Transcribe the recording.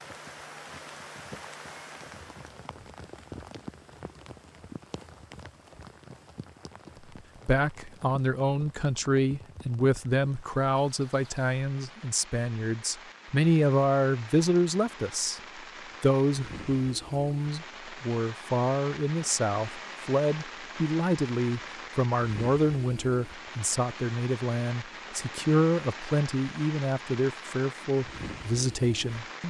Back on their own country, and with them crowds of Italians and Spaniards, many of our visitors left us. Those whose homes were far in the south fled delightedly from our northern winter and sought their native land, secure of plenty even after their fearful visitation.